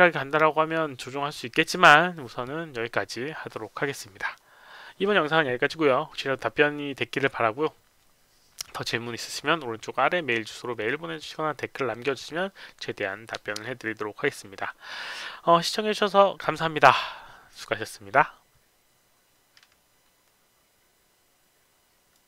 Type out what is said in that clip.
간다라고 하면 조정할 수 있겠지만 우선은 여기까지 하도록 하겠습니다. 이번 영상은 여기까지고요. 혹시라도 답변이 됐기를 바라고요. 더 질문 있으시면 오른쪽 아래 메일 주소로 메일 보내주시거나 댓글 남겨주시면 최대한 답변을 해드리도록 하겠습니다. 시청해주셔서 감사합니다. 수고하셨습니다.